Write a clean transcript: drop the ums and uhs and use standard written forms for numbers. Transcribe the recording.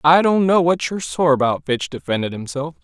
I don't know what you're sore about, Fitch defended himself.